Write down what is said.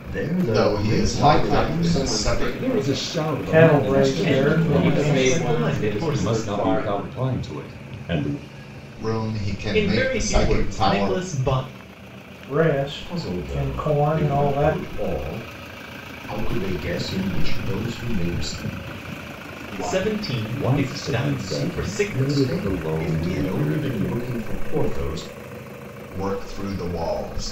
No, he is not. There was a shout of cattle break there. He must not be without replying to it. And room he can make the psychic power. Nicholas Bunt. Rest and corn and all that. How could they guess in which of those remains? 17 is down for sickness. If we had already been looking for Porthos, work through the walls.